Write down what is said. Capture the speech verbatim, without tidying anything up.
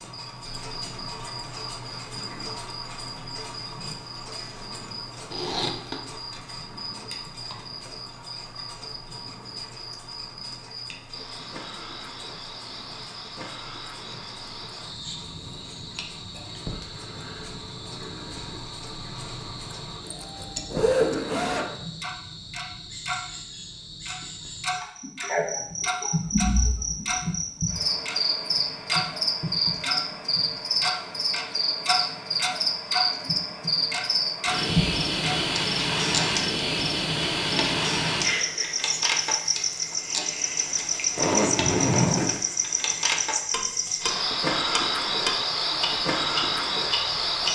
(no speech)